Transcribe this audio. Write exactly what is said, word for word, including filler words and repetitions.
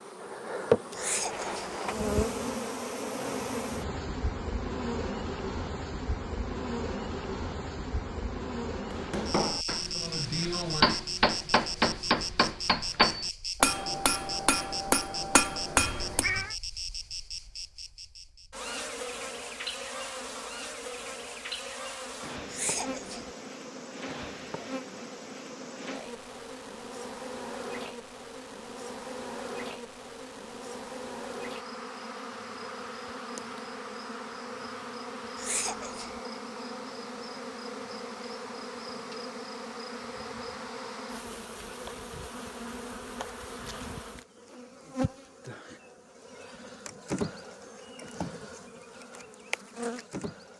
(no speech)